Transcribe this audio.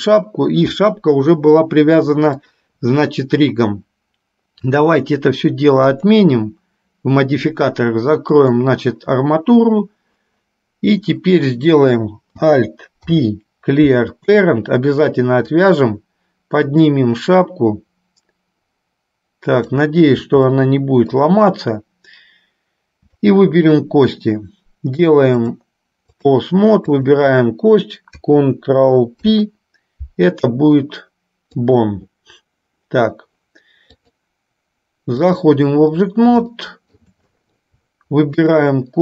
шапку, и шапка уже была привязана, значит, ригом. Давайте это все дело отменим. В модификаторах закроем, значит, арматуру. И теперь сделаем Alt-P Clear Parent. Обязательно отвяжем. Поднимем шапку. Так, надеюсь, что она не будет ломаться. И выберем кости. Делаем Osmod, выбираем кость. Ctrl-P. Это будет Bone. Так. Заходим в Object Mode. Выбираем